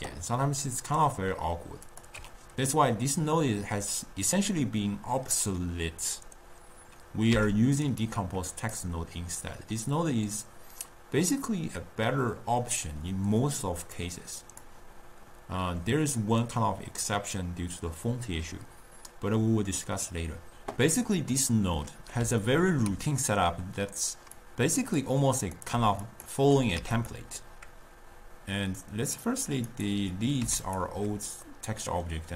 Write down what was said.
Yeah, sometimes it's kind of very awkward. That's why this node has essentially been obsolete. We are using decomposed text node instead. This node is basically a better option in most of cases. There is one kind of exception due to the font issue, but we will discuss later. Basically, this node has a very routine setup that's basically almost a kind of following a template. And let's firstly delete our old text object